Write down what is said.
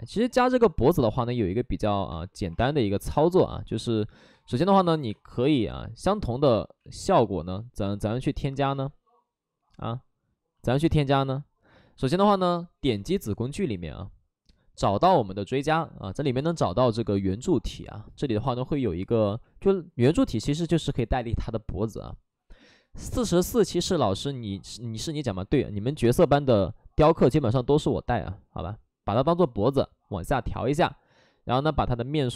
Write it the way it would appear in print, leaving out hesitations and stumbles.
其实加这个脖子的话呢，有一个比较简单的一个操作啊，就是首先的话呢，你可以相同的效果呢，怎样去添加呢？怎样去添加呢？首先的话呢，点击子工具里面找到我们的追加这里面能找到这个圆柱体这里的话呢会有一个，就圆柱体其实就是可以代替它的脖子44其实老师你讲吗？对，你们角色班的雕刻基本上都是我带好吧，把它当做脖子往下调一下，然后呢把它的面数